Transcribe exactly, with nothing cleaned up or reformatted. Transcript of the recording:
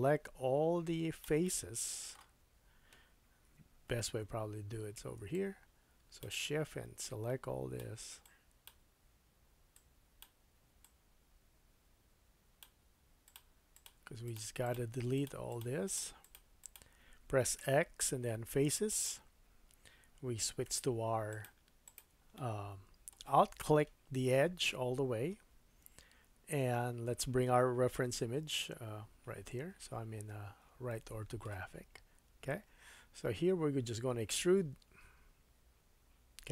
select all the faces. Best way probably to do it's over here. So shift and select all this. Because we just got to delete all this. Press X and then faces. We switch to our um, alt click the edge all the way. And let's bring our reference image uh, right here. So I'm in uh, right orthographic. Okay. So here we're just going to extrude